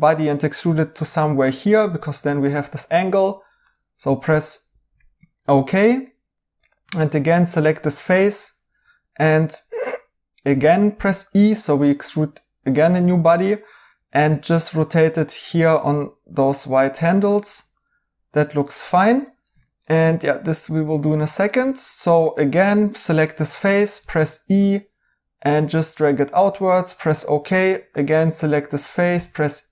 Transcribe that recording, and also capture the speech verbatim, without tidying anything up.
body and extrude it to somewhere here, because then we have this angle. So press OK. And again, select this face and again press E. So we extrude again a new body and just rotate it here on those white handles. That looks fine. And yeah, this we will do in a second. So again, select this face, press E and just drag it outwards, press OK. Again, select this face, press